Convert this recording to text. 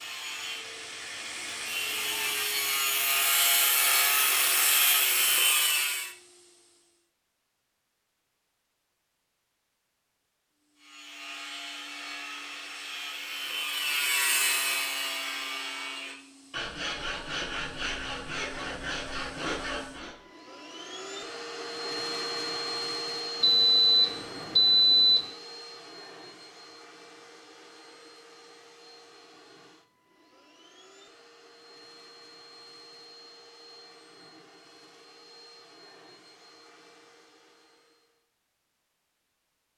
(no speech)